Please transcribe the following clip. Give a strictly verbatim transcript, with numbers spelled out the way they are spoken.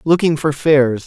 Looking for fares.